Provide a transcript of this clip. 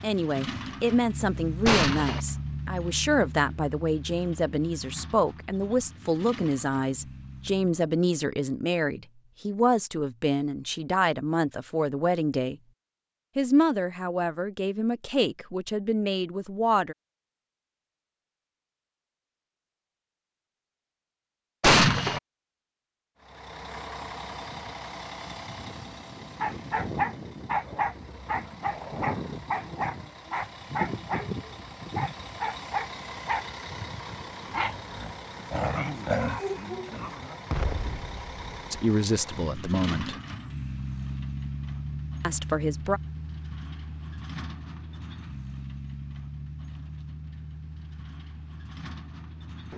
Anyway, it meant something real nice. I was sure of that by the way James Ebenezer spoke and the wistful look in his eyes. James Ebenezer isn't married. He was to have been, and she died a month afore the wedding day. His mother, however, gave him a cake which had been made with water. It's irresistible at the moment. Asked for his bride.